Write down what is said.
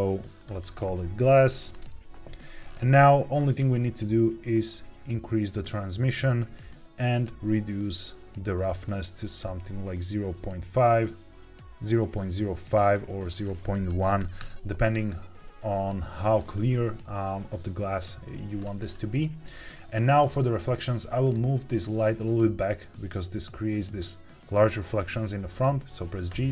So let's call it glass. And now only thing we need to do is increase the transmission and reduce the roughness to something like 0.5, 0.05 or 0.1, depending on how clear of the glass you want this to be. And now for the reflections, I will move this light a little bit back because this creates this large reflections in the front. So press G